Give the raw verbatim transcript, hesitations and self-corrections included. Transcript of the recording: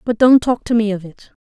but don't talk to me of it.